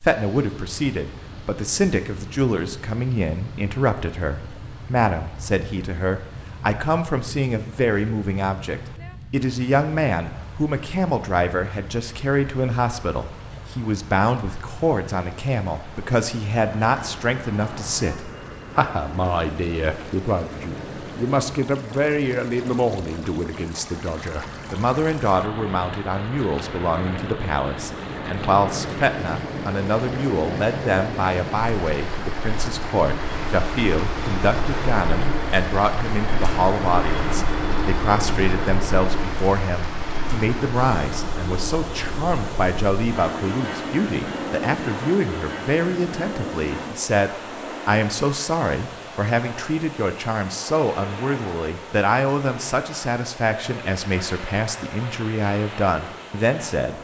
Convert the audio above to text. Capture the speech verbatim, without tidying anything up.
Fetnah would have proceeded, but the syndic of the jewellers coming in, interrupted her. "Madam," said he to her, "I come from seeing a very moving object. It is a young man whom a camel driver had just carried to an hospital. He was bound with cords on a camel, because he had not strength enough to sit." "Ha, my dear," replied the Jew, "you must get up very early in the morning to win against the dodger." The mother and daughter were mounted on mules belonging to the palace, and whilst Fetnah on another mule led them by a byway to the prince's court, Jaaffier conducted Ganem and brought him into the hall of audience. They prostrated themselves before him. He made them rise, and was so charmed by Jalib al Kulub's beauty, that after viewing her very attentively, he said, "I am so sorry for having treated your charms so unworthily, that I owe them such a satisfaction as may surpass the injury I have done." He then said,